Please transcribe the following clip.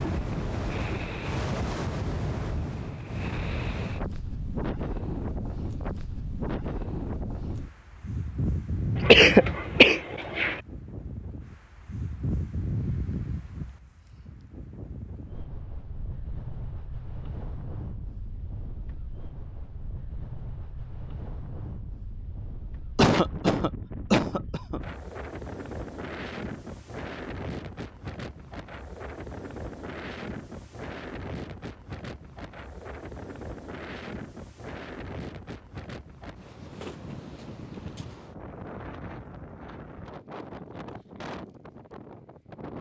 (no speech)